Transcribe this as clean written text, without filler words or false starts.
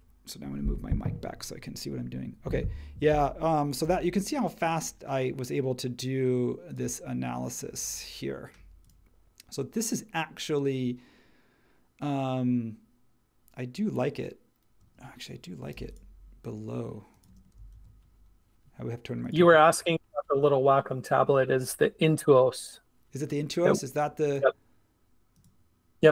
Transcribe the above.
So now I'm going to move my mic back so I can see what I'm doing. Okay, yeah, so that you can see how fast I was able to do this analysis here. So this is actually, I do like it. Actually, I do like it below. I would have turned my. You were asking about the little Wacom tablet. Is the Intuos? Is it the Intuos? Yep. Is that the? Yep.